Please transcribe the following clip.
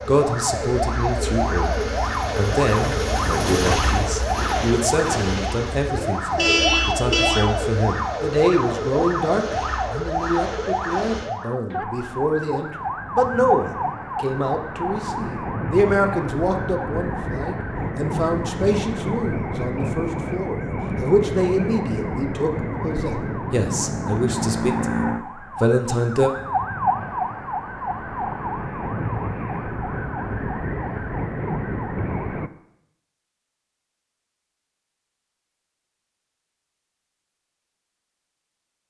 God has supported me through all. And then, my dear monkeys, you would certainly have done everything for me that I performed for him. The day was growing darker, and the electric light burned before the entrance. But no one came out to receive. The Americans walked up one flight and found spacious rooms on the first floor, of which they immediately took possession. Yes, I wish to speak to you. Valentine de...